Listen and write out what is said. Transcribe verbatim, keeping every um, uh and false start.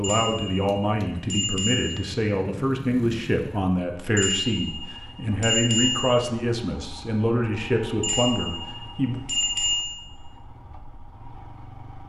allowed to the Almighty to be permitted to sail the first English ship on that fair sea, and having recrossed the isthmus and loaded his ships with plunder, he